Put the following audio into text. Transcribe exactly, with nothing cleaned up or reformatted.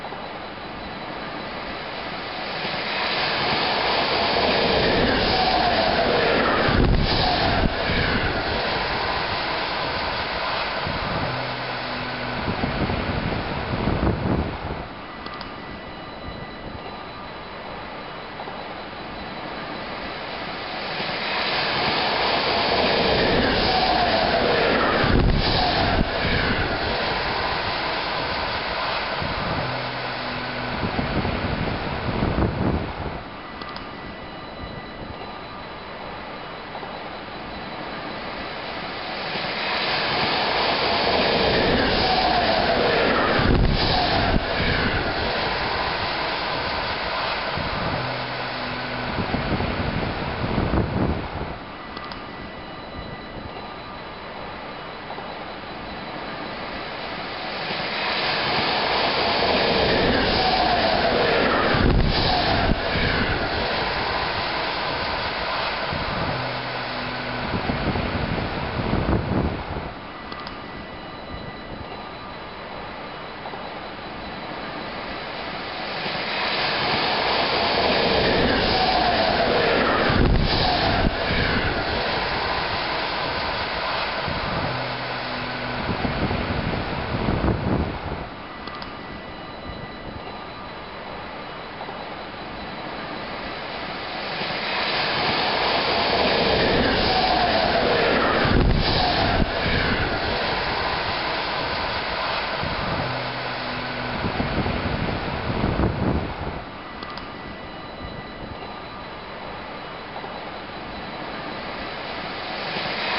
(no speech)